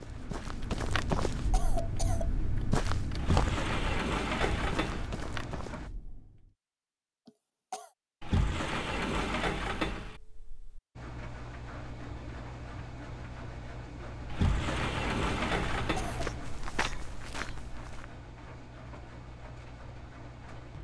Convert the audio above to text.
(no speech)